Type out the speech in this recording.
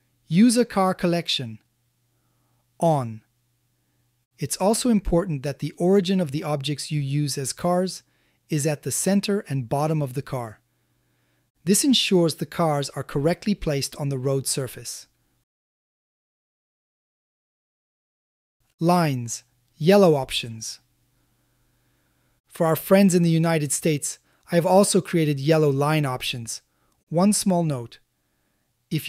Use a car collection. On. It's also important that the origin of the objects you use as cars is at the center and bottom of the car. This ensures the cars are correctly placed on the road surface. Lines, yellow options. For our friends in the United States, I have also created yellow line options. One small note. If